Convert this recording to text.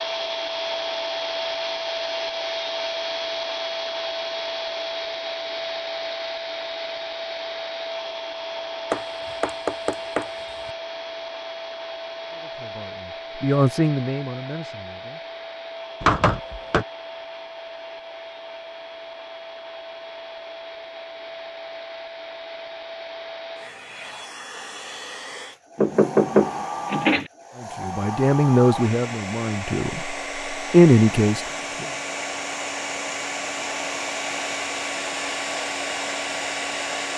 Beyond seeing the name on a medicine label. By damning those we have no mind to. In any case,